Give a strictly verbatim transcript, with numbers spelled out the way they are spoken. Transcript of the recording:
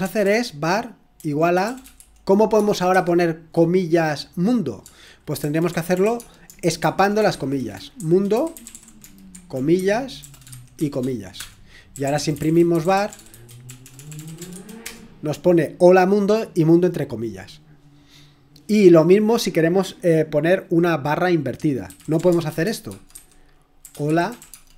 a hacer es var igual a... ¿Cómo podemos ahora poner comillas mundo? Pues tendríamos que hacerlo escapando las comillas. Mundo, comillas y comillas. Y ahora si imprimimos var, nos pone hola mundo y mundo entre comillas. Y lo mismo si queremos eh, poner una barra invertida. No podemos hacer esto. Hola